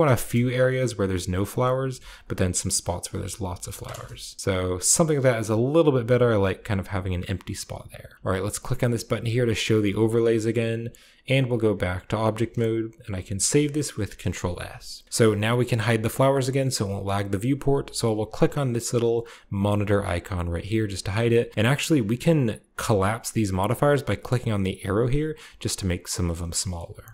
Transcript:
want a few areas where there's no flowers, but then some spots where there's lots of flowers. So something like that is a little bit better. I like kind of having an empty spot there. All right, let's click on this button here to show the overlays again. And we'll go back to object mode, and I can save this with Control S. So now we can hide the flowers again so it won't lag the viewport. So we'll click on this little monitor icon right here just to hide it. And actually we can collapse these modifiers by clicking on the arrow here just to make some of them smaller.